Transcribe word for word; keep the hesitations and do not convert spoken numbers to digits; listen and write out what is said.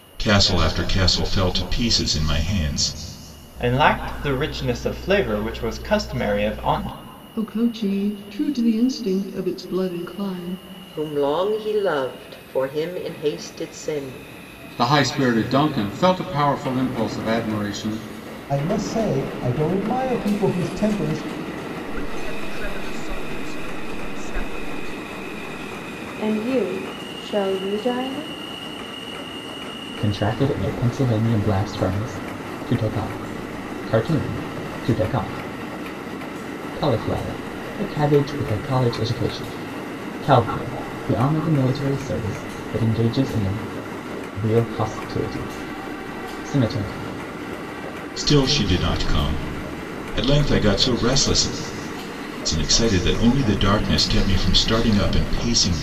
Castle after castle fell to pieces in my hands, and lacked the richness of flavor which was customary of On. Okochi, true to the instinct of its blood and clime, whom long he loved, for him in haste did send. The high-spirited Duncan felt a powerful impulse of admiration. I must say, I don't admire people whose tempers... And you, shall you die? Contracted in a Pennsylvania blast furnace to take off. Cartoon to take off. Cauliflower, a cabbage with a college education. Cavalry, the arm of the military service that engages in real hostilities. Cemetery. Still she did not come. At length I got so restless and excited that only the darkness kept me from starting up and pacing